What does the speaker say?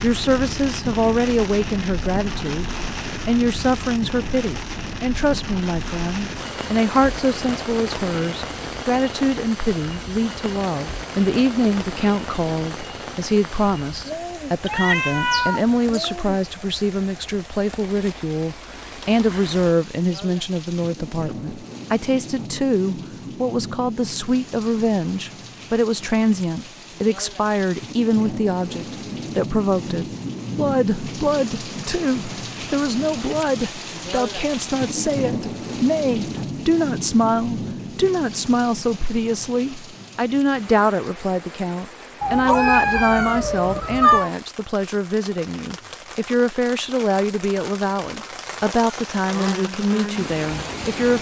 Your services have already awakened her gratitude, and your sufferings her pity. And trust me, my friend, in a heart so sensible as hers, gratitude and pity lead to love." In the evening the Count called, as he had promised, at the convent, and Emily was surprised to perceive a mixture of playful ridicule and of reserve in his mention of the north apartment. "I tasted, too, what was called the sweet of revenge, but it was transient; it expired even with the object that provoked it." "Blood, blood, too! There was no blood! Thou canst not say it! Nay, do not smile so piteously." "I do not doubt it," replied the Count, "and I will not deny myself and Blanche the pleasure of visiting you, if your affairs should allow you to be at La Vallée, about the time when we can meet you there. If your